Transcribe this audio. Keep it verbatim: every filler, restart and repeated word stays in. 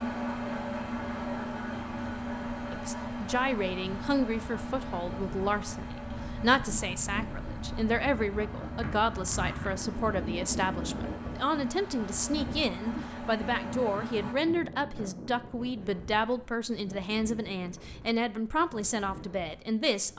gyrating, hungry for foothold with larceny, not to say sacrilege, in their every wriggle, a godless sight for a support of the establishment. On attempting to sneak in by the back door, he had rendered up his duckweed-bedabbled person into the hands of an aunt, and had been promptly sent off to bed, and this